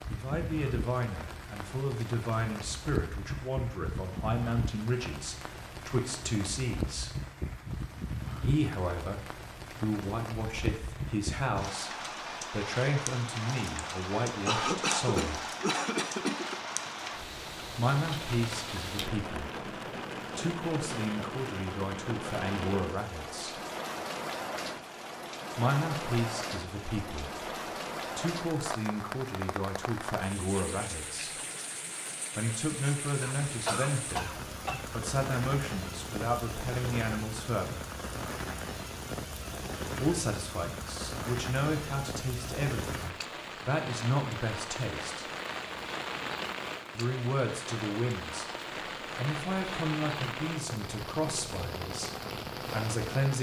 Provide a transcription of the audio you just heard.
If I be a diviner, and full of the divining spirit which wandereth on high mountain ridges, twixt two seas. He, however, who whitewasheth his house, betrayeth unto me a whitewashed soul. My mouthpiece is the people. Too closely and cordially do I talk for Angora rapids. My mouthpiece is the people. Too closely and cordially do I talk for Angora rapids. When he took no further notice of anything, but sat there motionless without repelling the animals further. All satisfiedness, which knoweth how to taste everything, that is not the best taste. Bring words to the winds, and if I have come like a beesman to cross spiders, and as a cleansing